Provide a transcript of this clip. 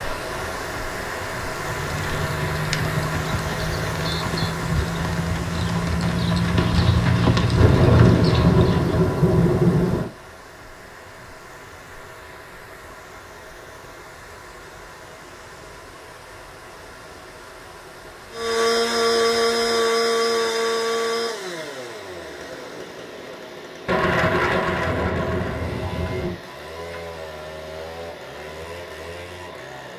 (no speech)